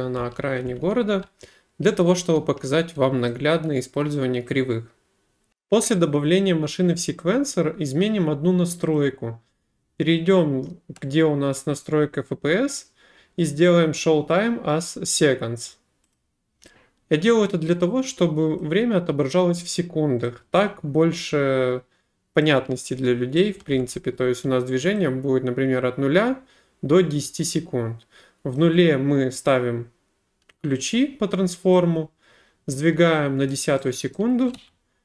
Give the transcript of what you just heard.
на окраине города, для того, чтобы показать вам наглядное использование кривых. После добавления машины в секвенсор изменим одну настройку. Перейдем, где у нас настройка FPS, и сделаем Show Time as Seconds. Я делаю это для того, чтобы время отображалось в секундах. Так больше понятности для людей, в принципе. То есть у нас движение будет, например, от 0 до 10 секунд. В нуле мы ставим ключи по трансформу, сдвигаем на 10-ю секунду